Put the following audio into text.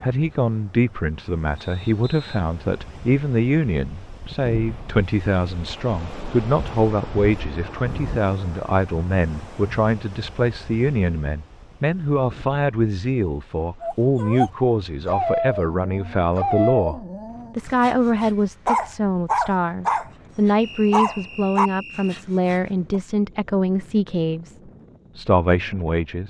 Had he gone deeper into the matter, he would have found that even the Union, say 20,000 strong, could not hold up wages if 20,000 idle men were trying to displace the Union men. Men who are fired with zeal for all new causes are forever running afoul of the law. The sky overhead was thick sown with stars. The night breeze was blowing up from its lair in distant, echoing sea caves. Starvation wages,